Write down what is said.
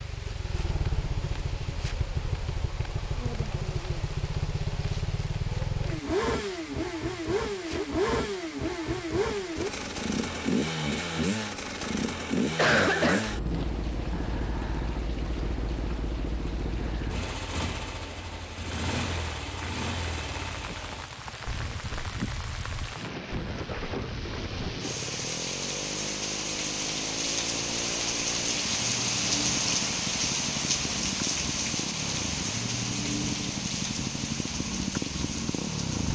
(no speech)